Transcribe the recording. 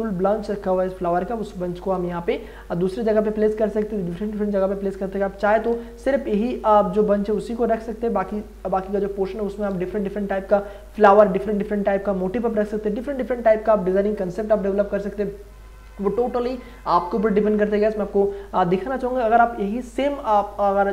ब्लंच रखा हुआ है इस फ्लावर का, उस बंच को हम यहाँ पे दूसरी जगह पे प्लेस कर सकते हैं, डिफरेंट जगह पे प्लेस करते हैं। आप चाहे तो सिर्फ यही आप जो बंच है उसी को रख सकते हैं, बाकी का जो पोर्शन है उसमें आप डिफरेंट टाइप का फ्लावर, डिफरेंट टाइप का मोटिव आप रख सकते हैं, डिफरेंट टाइप का आप डिजाइनिंग कंसेप्ट आप डेवलप कर सकते हैं। वो टोटली आपके ऊपर डिपेंड करते हैं। मैं आपको दिखाना चाहूँगा, अगर आप यही सेम आप अगर